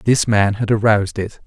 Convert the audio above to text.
This man had aroused it.